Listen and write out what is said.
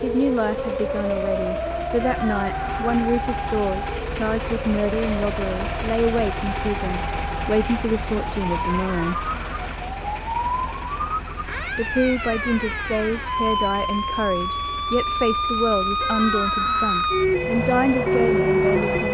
His new life had begun already, for that night one Rufus Dawes, charged with murder and robbery, lay awake in prison, waiting for the fortune of the morrow. But who, by dint of stays, hair dye, and courage, yet faced the world with undaunted front, and dined as gaily in Vanderpool